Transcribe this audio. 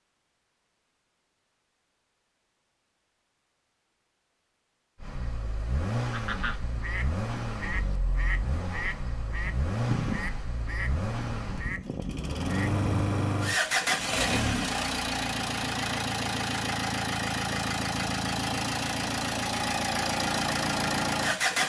(no speech)